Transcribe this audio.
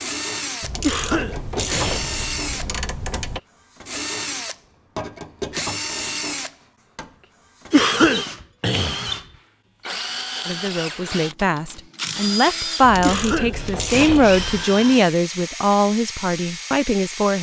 The rope was made fast, and left File, he takes the same road to join the others with all his party, wiping his forehead.